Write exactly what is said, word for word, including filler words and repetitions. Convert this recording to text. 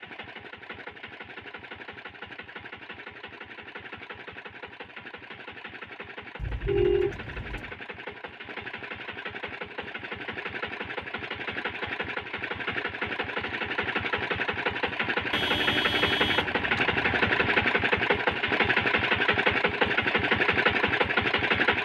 (no speech)